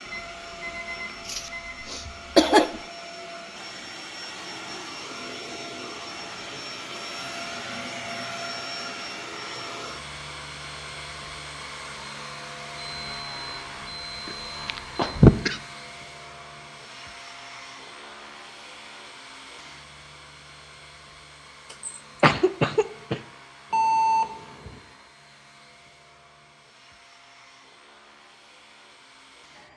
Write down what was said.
(no speech)